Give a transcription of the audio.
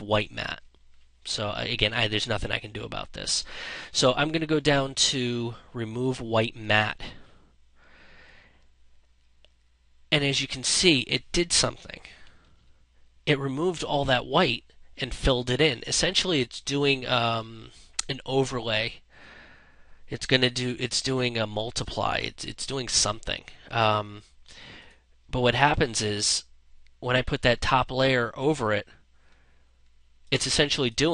white matte. So again, there's nothing I can do about this. So I'm going to go down to remove white matte. And as you can see, it did something. It removed all that white and filled it in. Essentially, it's doing an overlay. It's doing a multiply. It's doing something. But what happens is when I put that top layer over it, it's essentially doing